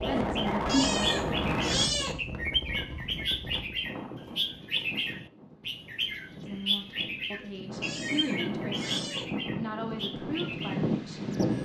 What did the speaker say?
Not always approved by the nation.